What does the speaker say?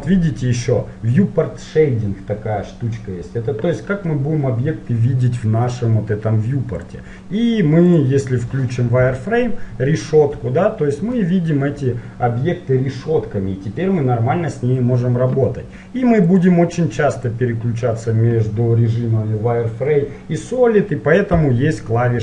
Видите еще, viewport shading такая штучка есть. Это то есть как мы будем объекты видеть в нашем вот этом viewport. И мы, если включим wireframe, решетку, да, то есть мы видим эти объекты решетками. И теперь мы нормально с ними можем работать. И мы будем очень часто переключаться между режимами wireframe и solid. И поэтому есть клавиша